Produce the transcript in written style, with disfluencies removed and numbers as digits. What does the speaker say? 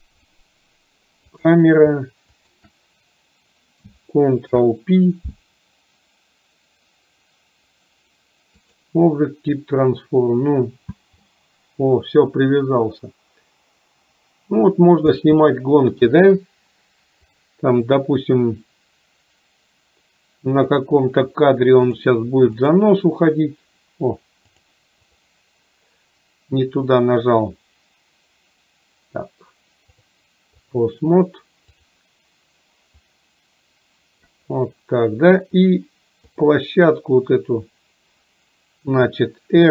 камера, Ctrl-P, Object тип Transform. Ну, все, привязался. Ну вот можно снимать гонки, да? Там, допустим, на каком-то кадре он сейчас будет за нос уходить. О, не туда нажал. Так, посмотр. Вот так, да? И площадку вот эту, значит,